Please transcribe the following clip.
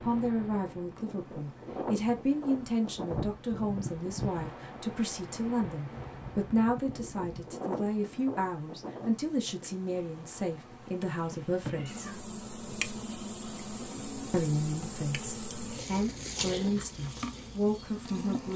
upon their arrival at Liverpool, it had been the intention of Dr. Holmes and his wife to proceed to London, but now they decided to delay a few hours until they should see Marian safe in the house of her friends. And for an instant woke her from her